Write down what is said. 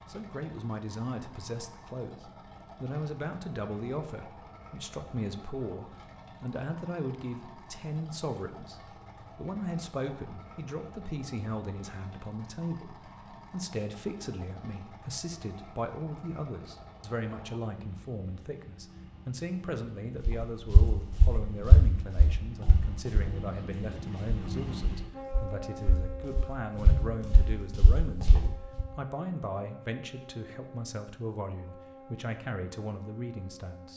So great was my desire to possess the clothes that I was about to double the offer, which struck me as poor, and add that I would give 10 sovereigns. But when I had spoken, he dropped the piece he held in his hand upon the table, and stared fixedly at me, assisted by all the others, very much alike in form and thickness. And seeing presently that the others were all following their own inclinations, and considering that I had been left to my own resources, and that it is a good plan when at Rome to do as the Romans do, I by and by ventured to help myself to a volume, which I carried to one of the reading stands.